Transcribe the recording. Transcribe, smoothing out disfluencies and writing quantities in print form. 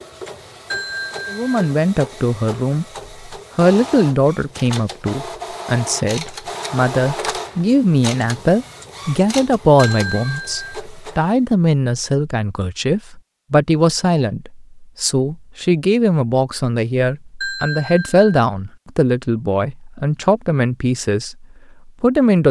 The woman went up to her room. Her little daughter came up too and said, "Mother, give me an apple." Gathered up all my bones, tied them in a silk handkerchief, but he was silent. So she gave him a box on the ear, and the head fell down. The little boy and chopped him in pieces, put him into